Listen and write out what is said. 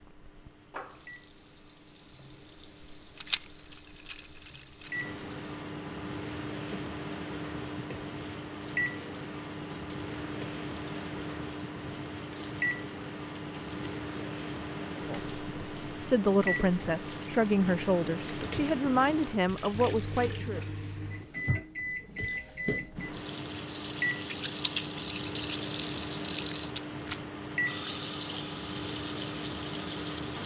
said the little princess, shrugging her shoulders. She had reminded him of what was quite true.